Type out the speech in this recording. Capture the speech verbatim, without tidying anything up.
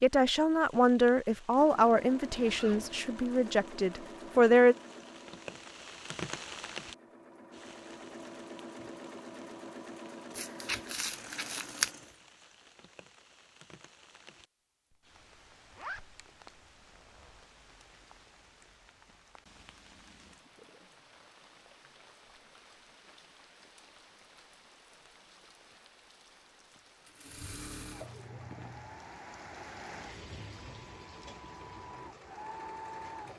Yet I shall not wonder if all our invitations should be rejected, for there is